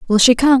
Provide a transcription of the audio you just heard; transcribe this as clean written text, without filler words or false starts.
Will she come?